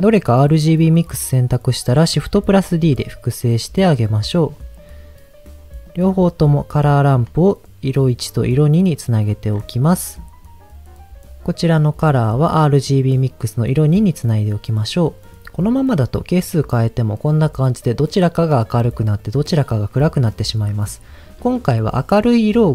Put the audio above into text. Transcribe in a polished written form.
どれか RGB ミックス選択したら Shift+D で複製してあげましょう。両方ともカラーランプを色1と色2につなげておきます。こちらのカラーは RGB ミックスの色2につないでおきましょう。このままだと係数変えてもこんな感じでどちらかが明るくなってどちらかが暗くなってしまいます。今回は明るい色を